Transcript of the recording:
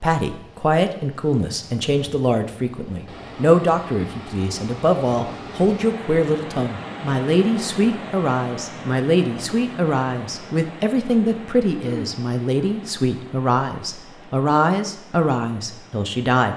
Patty, quiet and coolness, and change the lard frequently. No doctor, if you please, and above all, hold your queer little tongue. My lady sweet, arise, my lady sweet, arise. With everything that pretty is, my lady sweet, arise. Arise, arise, till she died.